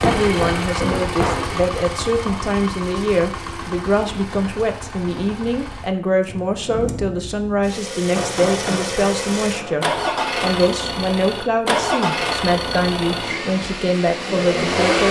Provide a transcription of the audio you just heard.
Everyone has noticed that at certain times in the year, the grass becomes wet in the evening and grows more so till the sun rises the next day and dispels the moisture. And this when no cloud is seen, Smet kindly when she came back for her potato.